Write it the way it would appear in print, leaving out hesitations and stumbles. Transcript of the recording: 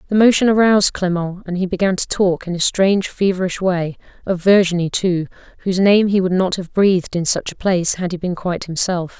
The motion aroused Clément, and he began to talk in a strange, feverish way of Virginie too, whose name he would not have breathed in such a place had he been quite himself.